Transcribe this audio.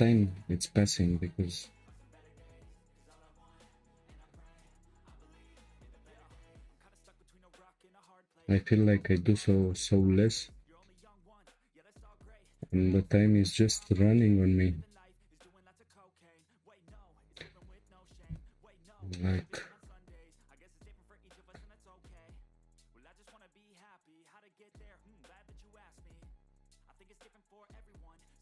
then it's passing, because I feel like I do so less, and the time is just running on me. Like,